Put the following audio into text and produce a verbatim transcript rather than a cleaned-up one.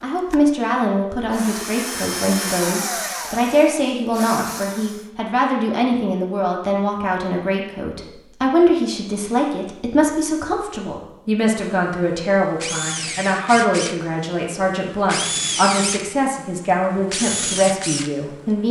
I hope Mister Allen will put on his greatcoat when he goes, but I dare say he will not, for he had rather do anything in the world than walk out in a greatcoat. I wonder he should dislike it. It must be so comfortable. You must have gone through a terrible time, and I heartily congratulate Sergeant Blunt on the success of his gallant attempt to rescue you.